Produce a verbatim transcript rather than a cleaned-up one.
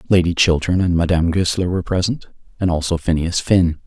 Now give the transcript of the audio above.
Lady Chiltern and Madame Goesler were present, and also Phineas Finn.